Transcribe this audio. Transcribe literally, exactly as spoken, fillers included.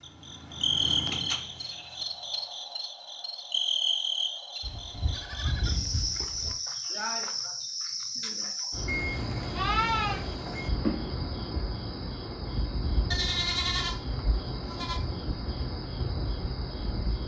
(no speech)